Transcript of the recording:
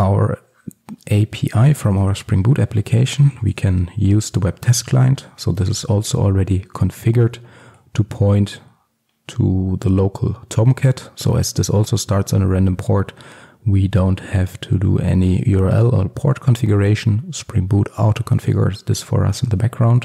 our API from our Spring Boot application, we can use the web test client. So this is also already configured to point to the local Tomcat. So as this also starts on a random port, we don't have to do any URL or port configuration. Spring Boot auto configures this for us in the background.